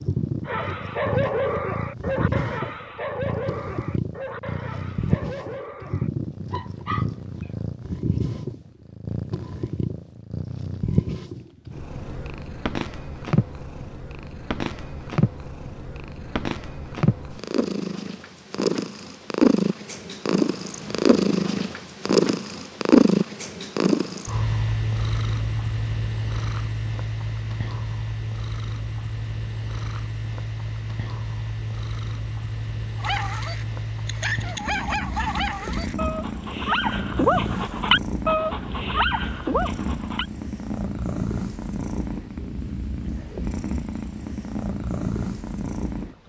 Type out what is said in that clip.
(no speech)